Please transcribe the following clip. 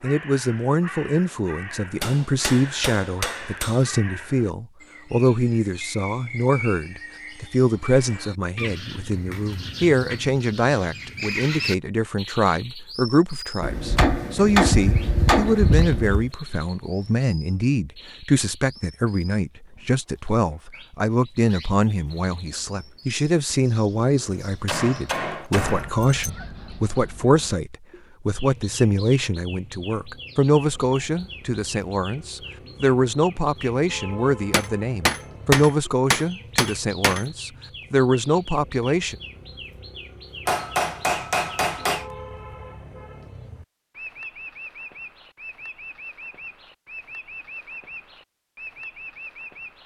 and it was the mournful influence of the unperceived shadow that caused him to feel, although he neither saw nor heard, to feel the presence of my head within the room. Here, a change of dialect would indicate a different tribe or group of tribes. So you see, he would have been a very profound old man indeed, to suspect that every night, just at 12, I looked in upon him while he slept. You should have seen how wisely I proceeded, with what caution, with what foresight, with what dissimulation I went to work. From Nova Scotia to the St. Lawrence, there was no population worthy of the name. From Nova Scotia to the St. Lawrence, there was no population.